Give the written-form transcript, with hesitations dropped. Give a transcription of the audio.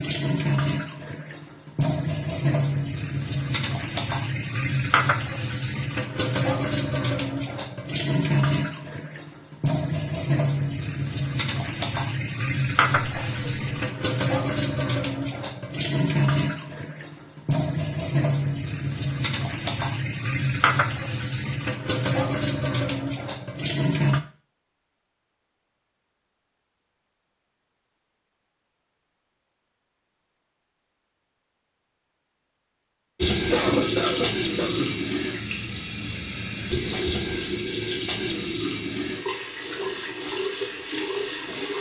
(no speech)